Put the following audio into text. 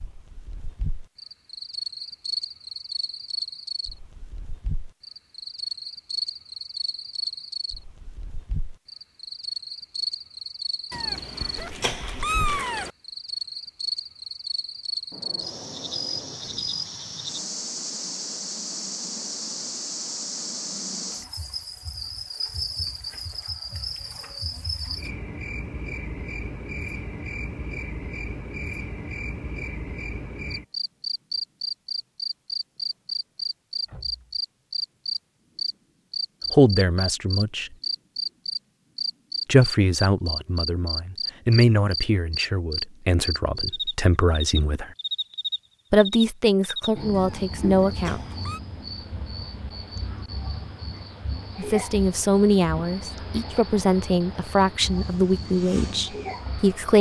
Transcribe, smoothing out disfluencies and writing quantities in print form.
Hold there, Master Much. Geoffrey is outlawed, mother mine, and may not appear in Sherwood, answered Robin, temporizing with her. But of these things Clerkenwell takes no account. Consisting of so many hours, each representing a fraction of the weekly wage, he exclaimed